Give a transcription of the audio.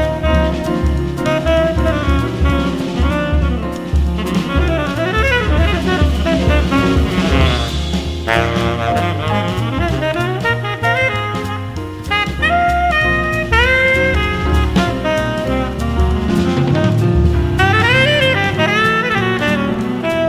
(no speech)